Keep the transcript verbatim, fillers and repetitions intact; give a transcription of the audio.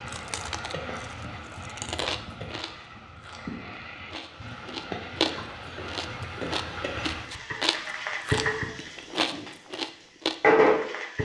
(no speech)